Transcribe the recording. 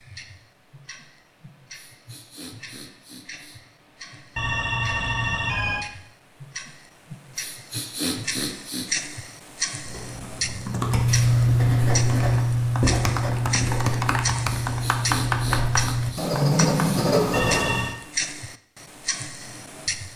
(no speech)